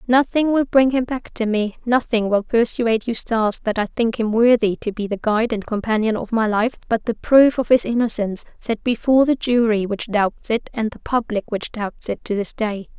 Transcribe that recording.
Nothing will bring him back to me, nothing will persuade you stars that I think him worthy to be the guide and companion of my life, but the proof of his innocence set before the jury which doubts it and the public which doubts it to this day.